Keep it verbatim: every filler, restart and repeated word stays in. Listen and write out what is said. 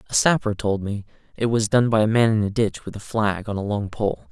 A sapper told me it was done by a man in a ditch with a flag on a long pole.